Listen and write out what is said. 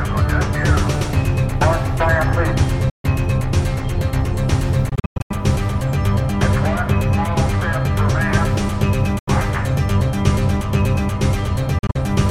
(no speech)